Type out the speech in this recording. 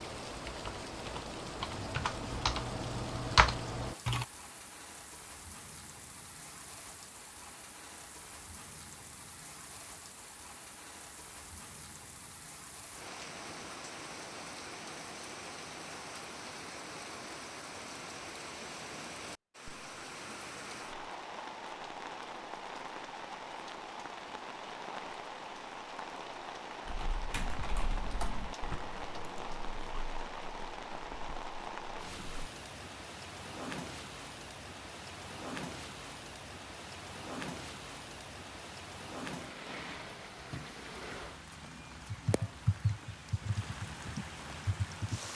(no speech)